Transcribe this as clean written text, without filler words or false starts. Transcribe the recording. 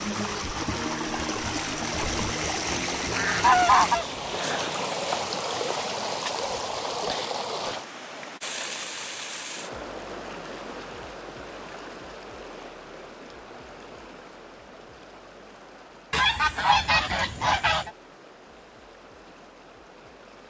(no speech)